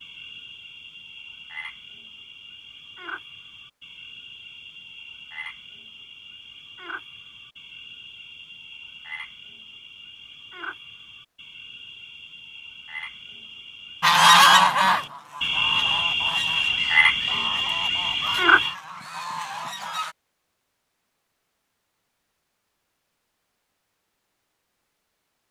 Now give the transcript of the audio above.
(no speech)